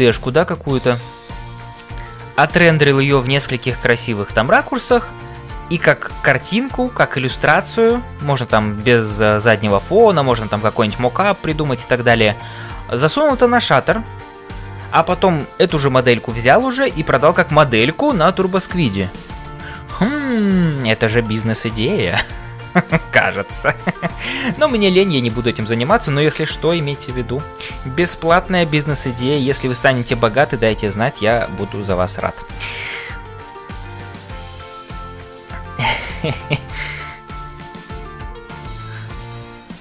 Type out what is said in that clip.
дэшку, да, какую-то. Отрендерил ее в нескольких красивых там ракурсах. И как картинку, как иллюстрацию, можно там без заднего фона, можно там какой-нибудь мокап придумать и так далее. Засунул это на Shutter. А потом эту же модельку взял уже и продал как модельку на TurboSquid. Это же бизнес-идея. Кажется. Но мне лень, я не буду этим заниматься, но если что, имейте в виду. Бесплатная бизнес-идея. Если вы станете богаты, дайте знать, я буду за вас рад.